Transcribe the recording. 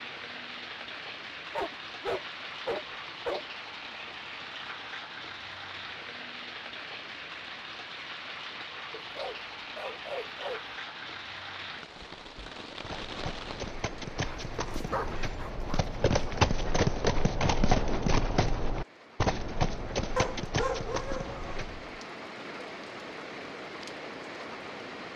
(no speech)